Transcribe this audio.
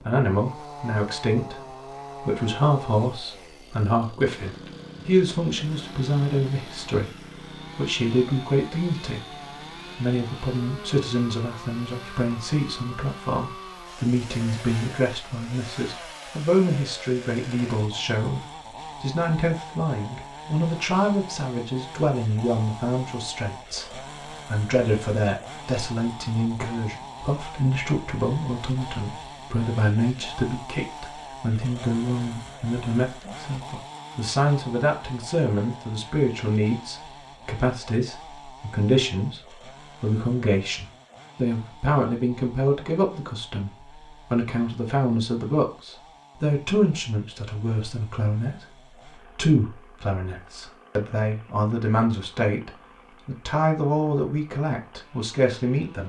an animal now extinct, which was half horse and half griffin. Hugh's function was to preside over history, which he did with great dignity, many of the prominent citizens of Athens occupying seats on the platform, the meetings being addressed by Messrs. Of Roman history great libels show. It is 9/10 flying, one of a tribe of savages dwelling beyond the Fountral Straits, and dreaded for their desolating incursion, oft indestructible automaton, bred by nature to be kicked when things go wrong in the domestic circle. The science of adapting sermons to the spiritual needs, capacities, and conditions of the congregation. They have apparently been compelled to give up the custom on account of the foulness of the books. There are 2 instruments that are worse than a clarinet. 2 clarinets. But they, on the demands of state, the tithe of all that we collect will scarcely meet them.